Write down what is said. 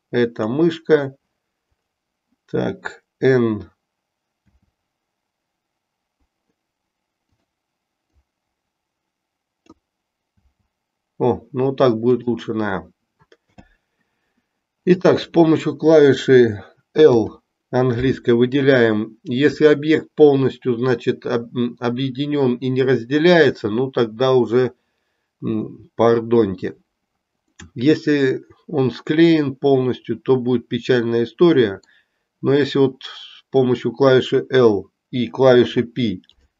Это мышка. Так, N. О, ну так будет лучше, наверное. Итак, с помощью клавиши L английской выделяем, если объект полностью, значит, объединен и не разделяется, ну тогда уже пардоньте. Если он склеен полностью, то будет печальная история. Но если вот с помощью клавиши L и клавиши P